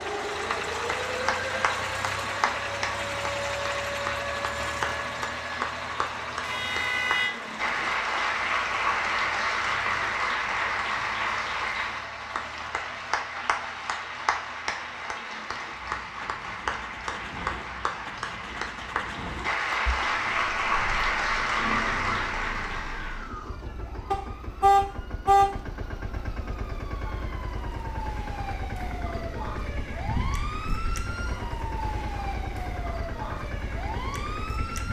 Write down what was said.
(no speech)